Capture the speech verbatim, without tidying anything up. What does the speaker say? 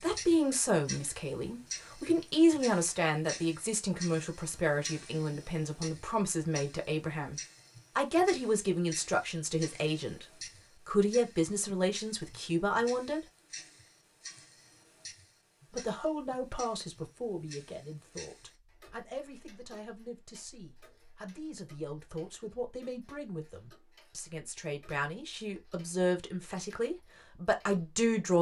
That being so, Miss Cayley, we can easily understand that the existing commercial prosperity of England depends upon the promises made to Abraham. I gathered he was giving instructions to his agent. Could he have business relations with Cuba, I wondered? But the whole now passes before me again in thought, and everything that I have lived to see, and these are the old thoughts with what they may bring with them. Against trade, Brownie, she observed emphatically, but I do draw